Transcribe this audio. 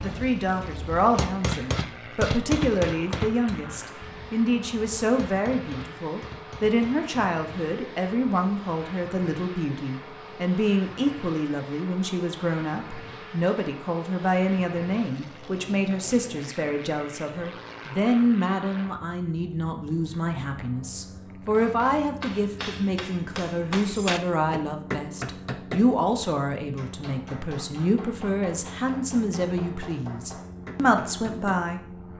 The 3 daughters were all handsome, but particularly the youngest. Indeed, she was so very beautiful that in her childhood every one called her the Little Beauty, and being equally lovely when she was grown up, nobody called her by any other name, which made her sisters very jealous of her. "Then, madam, I need not lose my happiness, for if I have the gift of making clever whosoever I love best, you also are able to make the person you prefer as handsome as ever you please." Months went by.